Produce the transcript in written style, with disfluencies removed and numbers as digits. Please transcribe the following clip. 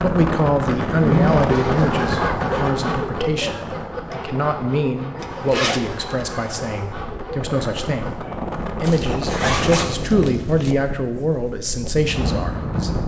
what we call the unreality of images requires interpretation. It cannot mean what would be expressed by saying, there's no such thing. Images are just as truly part of the actual world as sensations are.